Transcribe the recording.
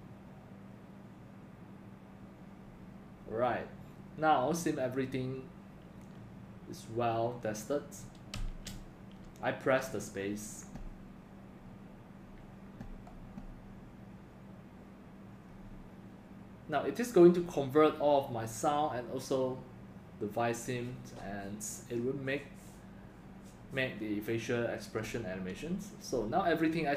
Right, now since everything is well tested, I press the space. Now it is going to convert all of my sound and also the voice sim, and it will make the facial expression animations. So now everything I